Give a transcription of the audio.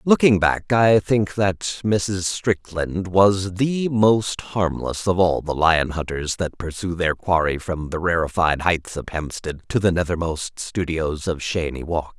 Looking back, I think that Mrs. Strickland was the most harmless of all the lion hunters that pursue their quarry from the rarefied heights of Hampstead to the nethermost studios of Cheyne Walk.